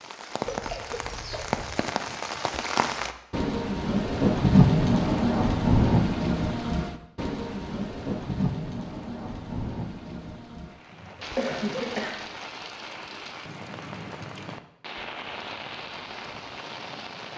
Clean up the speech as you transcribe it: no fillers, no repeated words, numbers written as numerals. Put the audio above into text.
(no speech)